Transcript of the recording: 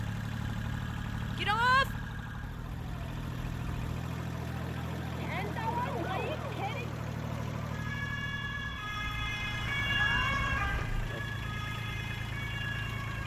Get off! Are you kidding?